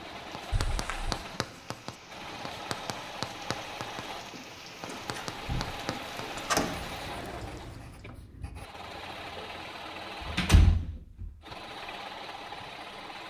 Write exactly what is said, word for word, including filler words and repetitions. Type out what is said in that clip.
(no speech)